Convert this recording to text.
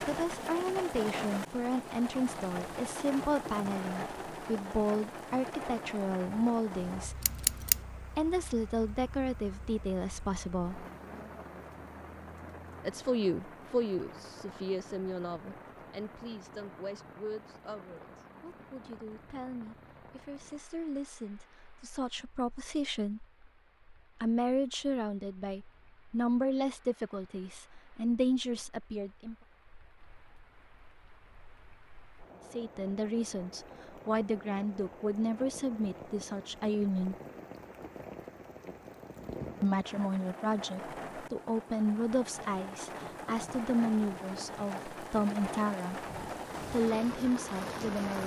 Today's ornamentation for an entrance door is simple paneling with bold architectural moldings and as little decorative detail as possible. It's for you, Sofia Semyonovna, and please don't waste words over it. What would you do, tell me, if your sister listened to such a proposition? A marriage surrounded by numberless difficulties and dangers appeared impossible. Satan the reasons why the Grand Duke would never submit to such a union. The matrimonial project to open Rudolph's eyes as to the maneuvers of Tom and Tara, to lend himself to the marriage